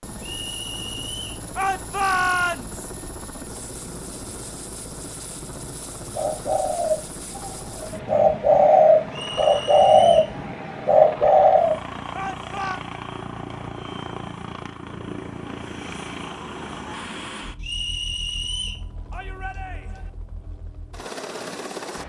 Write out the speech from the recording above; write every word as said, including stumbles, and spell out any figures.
(no speech)